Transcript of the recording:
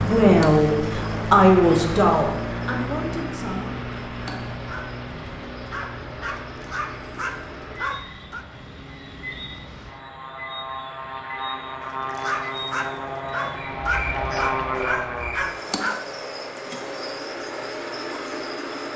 Well, I was dull and wanted some.